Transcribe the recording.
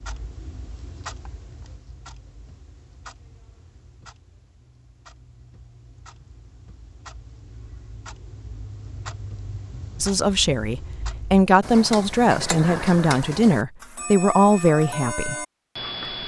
Of sherry and got themselves dressed and had come down to dinner. They were all very happy.